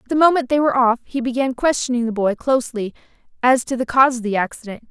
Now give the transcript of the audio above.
The moment they were off, he began questioning the boy closely as to the cause of the accident.